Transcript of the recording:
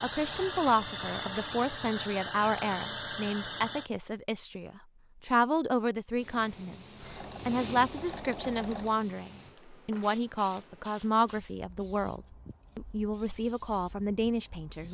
a Christian philosopher of the 4th century of our era named Ethicus of Istria, traveled over the 3 continents and has left a description of his wanderings in what he calls a cosmography of the world. You will receive a call from the Danish painter